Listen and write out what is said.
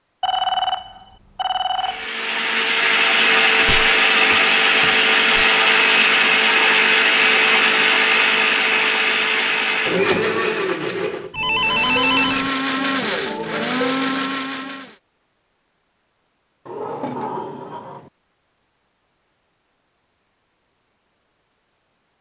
(no speech)